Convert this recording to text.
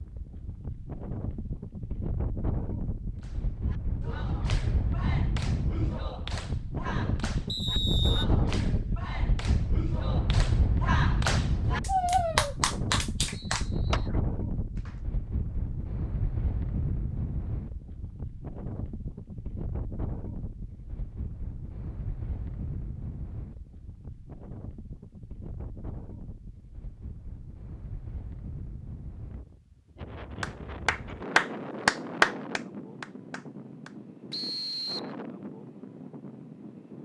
(no speech)